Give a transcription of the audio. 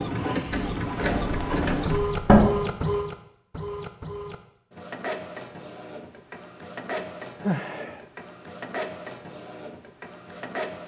(no speech)